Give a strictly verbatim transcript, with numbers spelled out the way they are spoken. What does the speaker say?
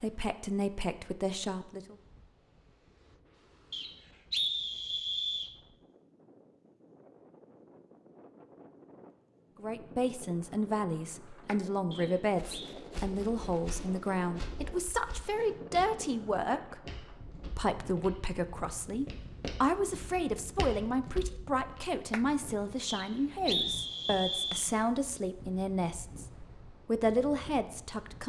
They pecked and they pecked with their sharp little... great basins and valleys, and long river beds, and little holes in the ground. It was such very dirty work, piped the woodpecker crossly. I was afraid of spoiling my pretty bright coat and my silver shining hose. Birds are sound asleep in their nests, with their little heads tucked